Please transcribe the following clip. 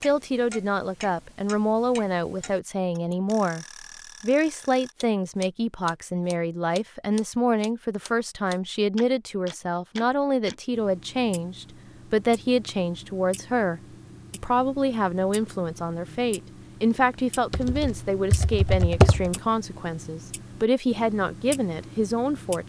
Still Tito did not look up, and Romola went out without saying any more. Very slight things make epochs in married life, and this morning, for the first time, she admitted to herself not only that Tito had changed, but that he had changed towards her. He would probably have no influence on their fate. In fact, he felt convinced they would escape any extreme consequences. But if he had not given it, his own fortune